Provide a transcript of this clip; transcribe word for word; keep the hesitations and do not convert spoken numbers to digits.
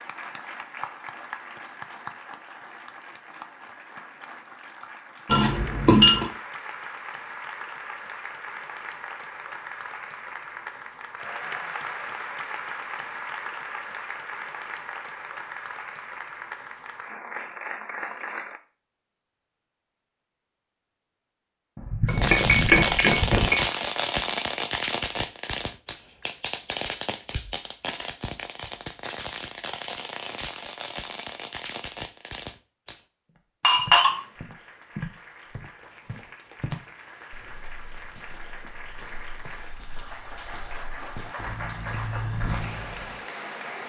(no speech)